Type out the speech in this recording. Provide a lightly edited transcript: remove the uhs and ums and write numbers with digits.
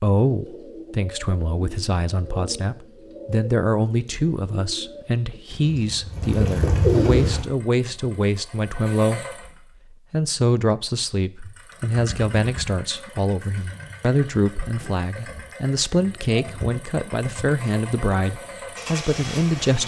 Oh, thinks Twimlow with his eyes on Podsnap. Then there are only 2 of us, and he's the other. A waste, my Twimlow. And so drops asleep, and has galvanic starts all over him. Feather droop and flag, and the splendid cake, when cut by the fair hand of the bride, has but an indigestible